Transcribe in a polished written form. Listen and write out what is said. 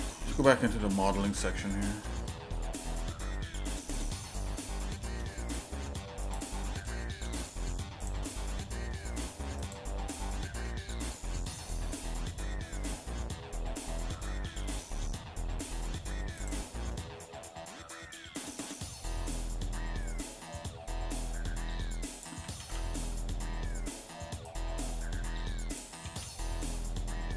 Let's go back into the modeling section here.